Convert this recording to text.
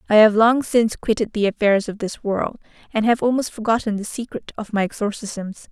I have long since quitted the affairs of this world, and have almost forgotten the secret of my exorcisms.